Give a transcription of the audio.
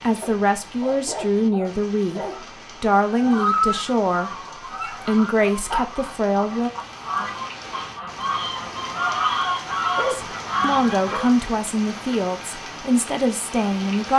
As the rescuers drew near the reef, Darling leaped ashore, and Grace kept the frail Mongo come to us in the fields, instead of staying in the garden.